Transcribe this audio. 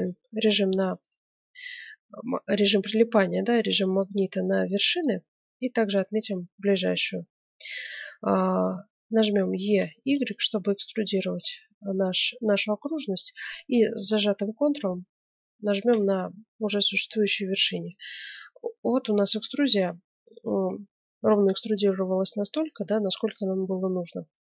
режим прилипания, да, режим магнита на вершины. И также отметим ближайшую. Нажмем E, Y, чтобы экструдировать нашу окружность. И с зажатым Ctrl нажмем на уже существующей вершине. Вот у нас экструзия ровно экструдировалась настолько, да, насколько нам было нужно.